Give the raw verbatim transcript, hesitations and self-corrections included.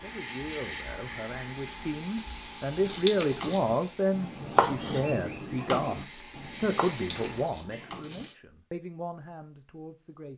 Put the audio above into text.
What a deal, though, her languid team. And if real it was, then she shared, be gone. There could be but one explanation. Waving one hand towards the great